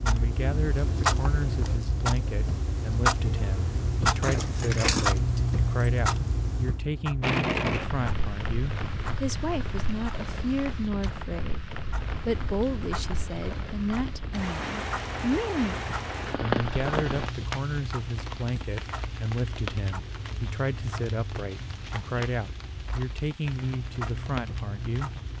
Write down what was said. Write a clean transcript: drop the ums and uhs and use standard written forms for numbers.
When we gathered up the corners of his blanket and lifted him, he tried to sit upright and cried out, "You're taking me to the front, aren't you?" His wife was not afeard nor afraid, but boldly she said, and that and When we gathered up the corners of his blanket and lifted him, he tried to sit upright and cried out, "You're taking me to the front, aren't you?"